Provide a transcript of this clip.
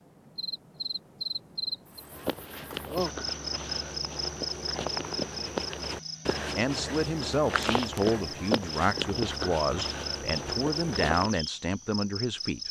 And Slit himself seized hold of huge rocks with his claws and tore them down and stamped them under his feet.